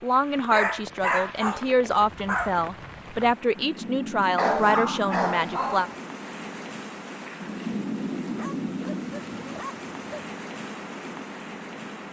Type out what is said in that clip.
Long and hard she struggled, and tears often fell, but after each new trial brighter shone her magic flower.